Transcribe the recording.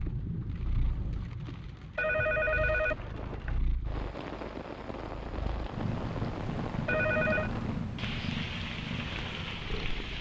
(no speech)